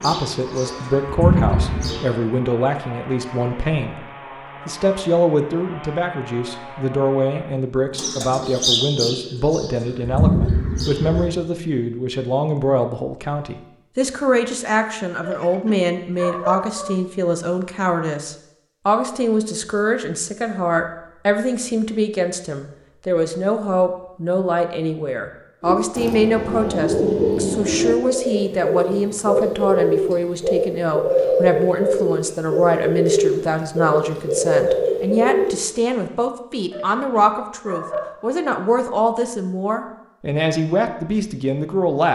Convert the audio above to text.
Opposite was the brick courthouse, every window lacking at least one pane. The steps yellow with dirt and tobacco juice, the doorway and the bricks about the upper windows bullet-dented and eloquent, with memories of the feud which had long embroiled the whole county. This courageous action of an old man made Augustine feel his own cowardice. Augustine was discouraged and sick at heart. Everything seemed to be against him. There was no hope, no light anywhere. Augustine made no protest, so sure was he that what he himself had taught him before he was taken ill would have more influence than a rite administered without his knowledge and consent. And yet, to stand with both feet on the rock of truth, was it not worth all this and more? And as he whacked the beast again, the girl laughed.